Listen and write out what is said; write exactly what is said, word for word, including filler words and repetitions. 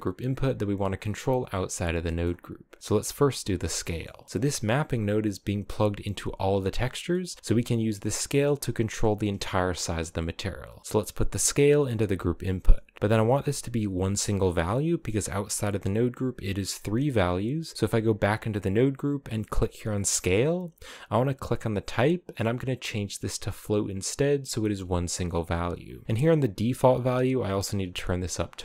group input that we want to control outside of the node group. So let's first do the scale. So this mapping node is being plugged into all of the textures, so we can use the scale to control the entire size of the material. So let's put the scale into the group input. But then I want this to be one single value because outside of the node group, it is three values. So if I go back into the node group and click here on scale, I want to click on the type and I'm going to change this to float instead. So it is one single value. And here on the default value, I also need to turn this up to